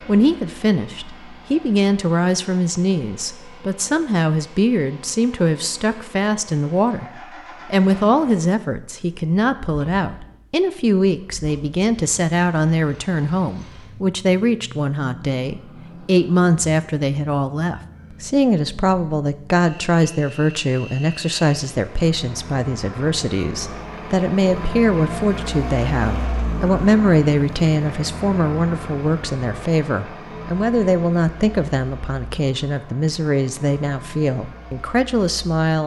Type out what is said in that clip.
When he had finished, he began to rise from his knees, but somehow his beard seemed to have stuck fast in the water, and with all his efforts he could not pull it out. In a few weeks they began to set out on their return home, which they reached one hot day, 8 months after they had all left. Seeing it is probable that God tries their virtue and exercises their patience by these adversities, that it may appear what fortitude they have, and what memory they retain of his former wonderful works in their favor, and whether they will not think of them upon occasion of the miseries they now feel. Incredulous smile